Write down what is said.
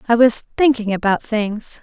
I was thinking about things.